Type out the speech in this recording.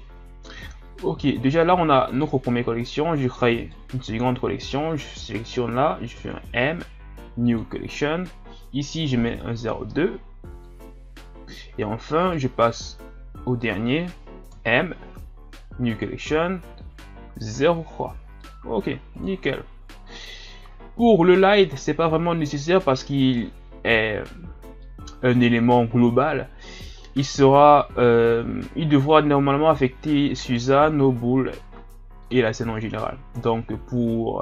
Ok, déjà là on a notre première collection. Je crée une seconde collection, je sélectionne là, je fais un M, New Collection. Ici je mets un 02 et enfin je passe au dernier, M, New Collection 03. Ok, nickel. Pour le light, c'est pas vraiment nécessaire parce qu'il est un élément global. Il devra normalement affecter Suzanne, Nobull et la scène en général. Donc pour